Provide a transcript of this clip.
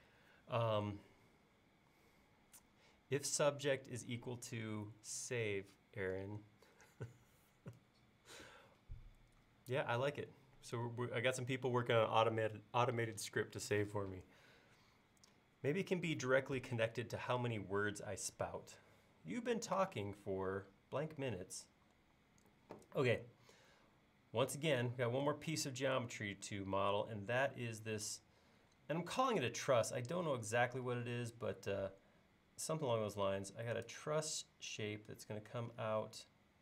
If subject is equal to save, Aaron. Yeah, I like it. So I got some people working on an automated script to save for me. Maybe it can be directly connected to how many words I spout. You've been talking for blank minutes. Okay, once again, we've got one more piece of geometry to model, and that is this, and I'm calling it a truss. I don't know exactly what it is, but something along those lines. I got a truss shape that's going to come out